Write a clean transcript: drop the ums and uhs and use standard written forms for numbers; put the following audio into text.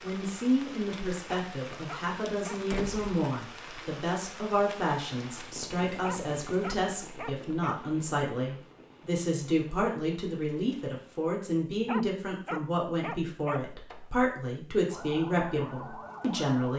When seen in the perspective of half a dozen years or more, the best of our fashions strike us as grotesque, if not unsightly. This is due partly to the relief it affords in being different from what went before it, partly to its being reputable. Generally,